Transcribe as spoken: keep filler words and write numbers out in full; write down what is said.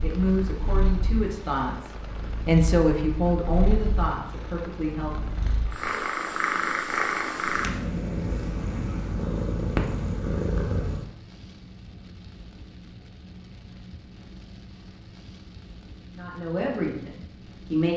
It moves according to its thoughts. And so if you hold only the thoughts of perfectly healthy, not know everything. You may